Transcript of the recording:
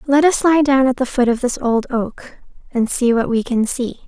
Let us lie down at the foot of this old oak and see what we can see.